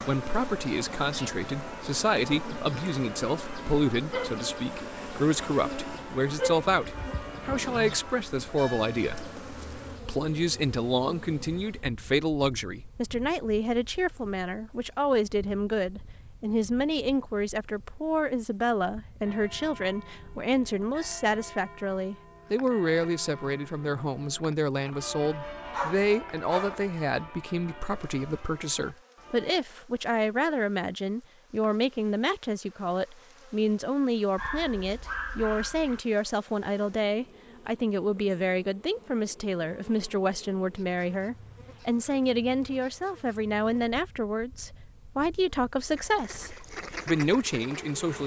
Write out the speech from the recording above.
When property is concentrated, society, abusing itself, polluted, so to speak, grows corrupt, wears itself out. How shall I express this horrible idea? Plunges into long-continued and fatal luxury. Mr. Knightley had a cheerful manner, which always did him good. And his many inquiries after poor Isabella and her children were answered most satisfactorily. They were rarely separated from their homes when their land was sold. They and all that they had became the property of the purchaser. But if, which I rather imagine, your making the match, as you call it, means only your planning it, your saying to yourself one idle day, I think it would be a very good thing for Miss Taylor if Mr. Weston were to marry her, and saying it again to yourself every now and then afterwards, why do you talk of success? There's been no change in social